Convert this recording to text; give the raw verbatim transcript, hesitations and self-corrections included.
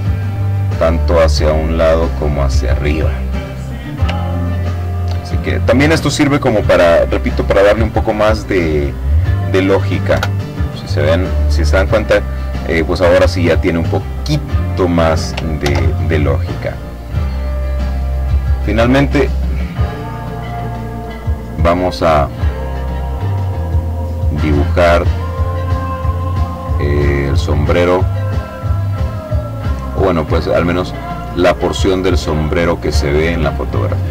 tanto hacia un lado como hacia arriba. Así que también esto sirve como para, repito, para darle un poco más de, de lógica. Si se ven, si se dan cuenta, eh, pues ahora sí ya tiene un poquito más de, de lógica. Finalmente vamos a dibujar eh, el sombrero, o bueno, pues al menos la porción del sombrero que se ve en la fotografía.